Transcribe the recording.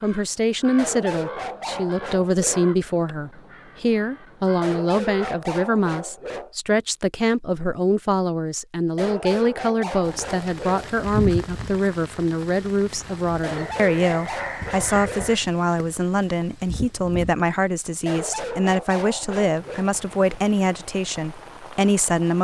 From her station in the citadel, she looked over the scene before her. Here, along the low bank of the River Maas, stretched the camp of her own followers and the little gaily colored boats that had brought her army up the river from the red roofs of Rotterdam. How are you? I saw a physician while I was in London, and he told me that my heart is diseased, and that if I wish to live, I must avoid any agitation, any sudden emotion.